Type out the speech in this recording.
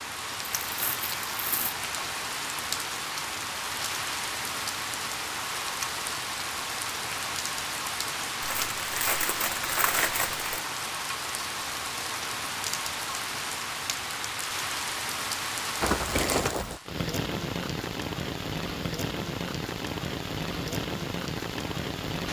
(no speech)